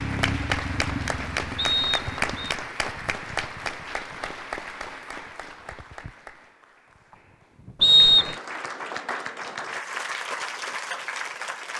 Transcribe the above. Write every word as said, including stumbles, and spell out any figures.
(no speech)